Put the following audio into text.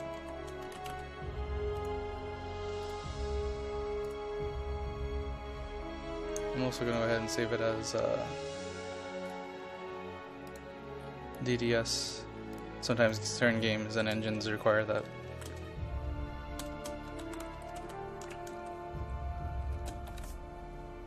I'm also going to go ahead and save it as DDS. Sometimes certain games and engines require that.